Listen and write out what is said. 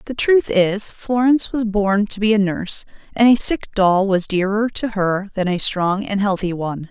The truth is, Florence was born to be a nurse, and a sick doll was dearer to her than a strong and healthy one.